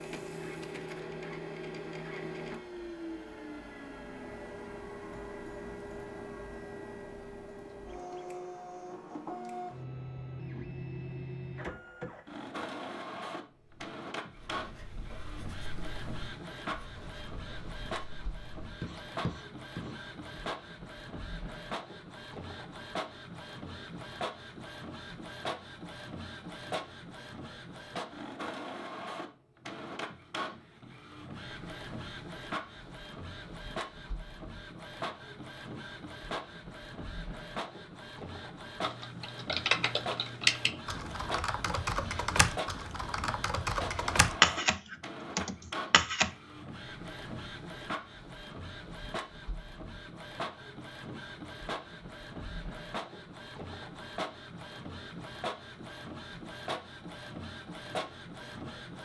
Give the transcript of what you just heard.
(no speech)